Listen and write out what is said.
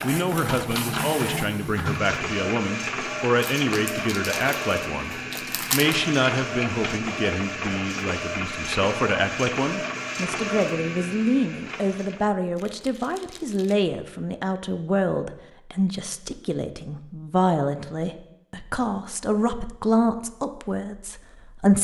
We know her husband was always trying to bring her back to be a woman, or at any rate to get her to act like one. May she not have been hoping to get him to be like a beast himself, or to act like one? Mr. Gregory was leaning over the barrier which divided his lair from the outer world, and gesticulating violently. I cast a rapid glance upwards,